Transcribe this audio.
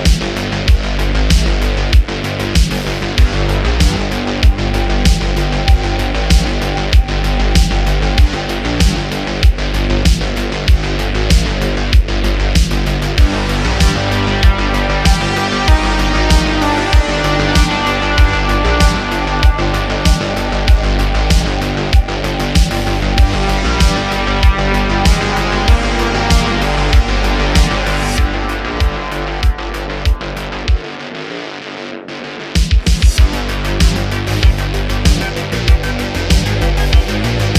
(no speech)